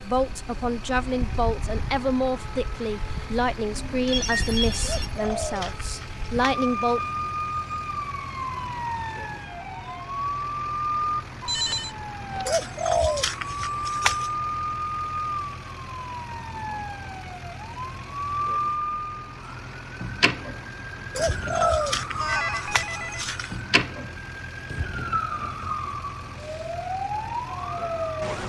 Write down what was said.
Bolt upon javelin bolt, and ever more thickly, lightnings green as the mists themselves. Lightning bolt.